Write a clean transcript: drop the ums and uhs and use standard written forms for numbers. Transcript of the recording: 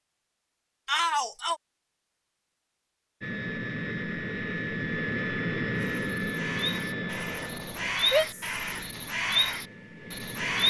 Ow! Ow!